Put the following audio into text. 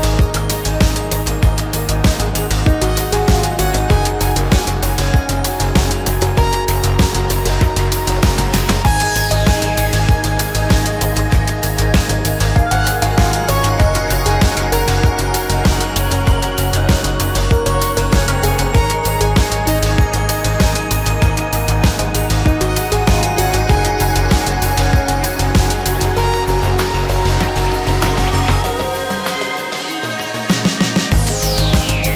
(no speech)